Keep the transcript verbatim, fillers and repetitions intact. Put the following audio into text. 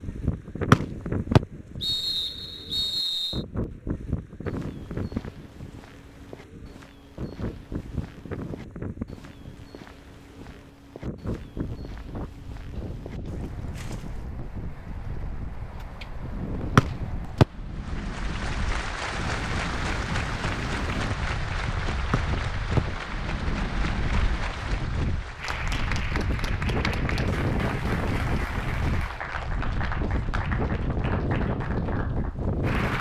(no speech)